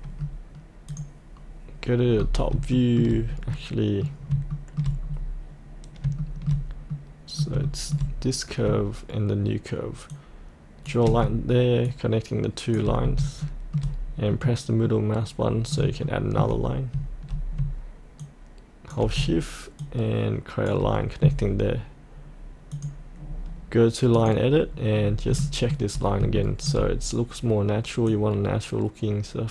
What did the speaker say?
go to top view, actually, so it's this curve and the new curve. Draw a line there connecting the two lines and press the middle mouse button so you can add another line. Hold shift and create a line connecting there. Go to line edit and just check this line again so it looks more natural. You want a natural looking stuff.